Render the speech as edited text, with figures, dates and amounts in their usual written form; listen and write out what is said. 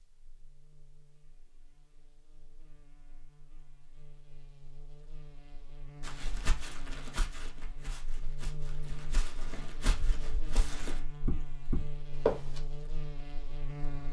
(no speech)